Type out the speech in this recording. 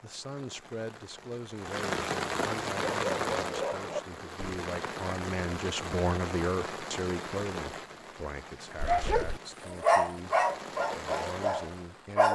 The sun spread, disclosing those spiritually to view like on men just born of the earth. Cherry clothing, blankets, hacksacks, trees, arms, and